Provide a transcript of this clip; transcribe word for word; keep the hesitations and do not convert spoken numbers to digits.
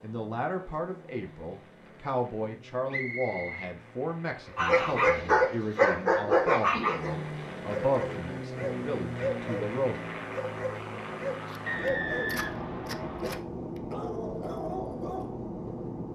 In the latter part of April, cowboy Charlie Wall had four Mexicans helping him irrigating alfalfa field above the Mexican village of Tularosa.